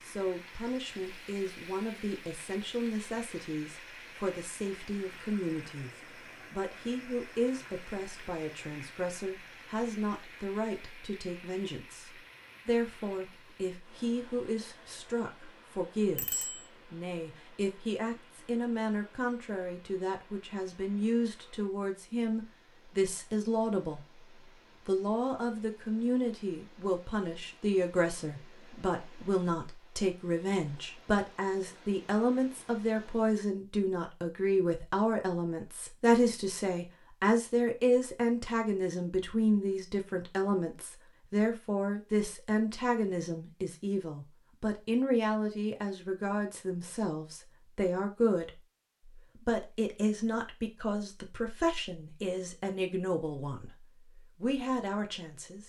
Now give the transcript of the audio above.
So punishment is one of the essential necessities for the safety of communities. But he who is oppressed by a transgressor has not the right to take vengeance. Therefore, if he who is struck forgives, nay, if he acts in a manner contrary to that which has been used towards him, this is laudable. The law of the community will punish the aggressor, but will not take revenge. But as the elements of their poison do not agree with our elements, that is to say, as there is antagonism between these different elements, therefore this antagonism is evil. But in reality, as regards themselves, they are good. But it is not because the profession is an ignoble one. We had our chances.